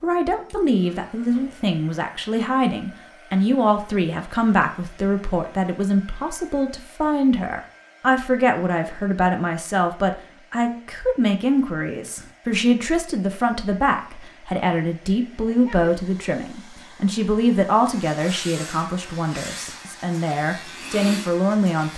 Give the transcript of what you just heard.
for I don't believe that the little thing was actually hiding, and you all three have come back with the report that it was impossible to find her. I forget what I've heard about it myself, but I could make inquiries, for she had twisted the front to the back, had added a deep blue bow to the trimming, and she believed that altogether she had accomplished wonders. And there, standing forlornly on